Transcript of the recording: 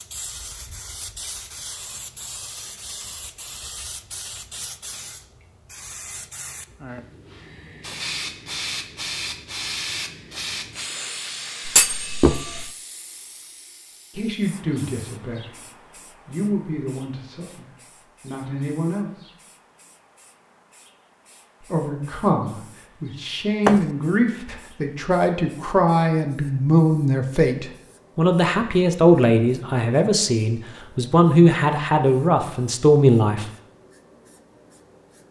Alright. In case you do get it back, you will be the one to suffer, not anyone else. Overcome with shame and grief, they tried to cry and bemoan their fate. One of the happiest old ladies I have ever seen was one who had had a rough and stormy life.